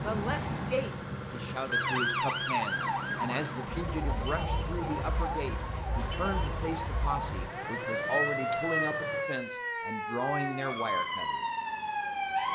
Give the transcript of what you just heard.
The left gate!" he shouted to his cupped hands, and as the fugitive rushed through the upper gate, he turned to face the posse, which was already pulling up at the fence and drawing their wire cutters.